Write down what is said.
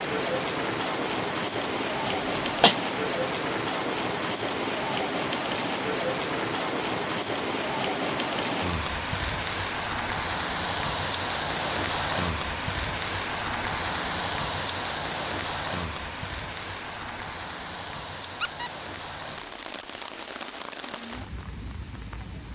(no speech)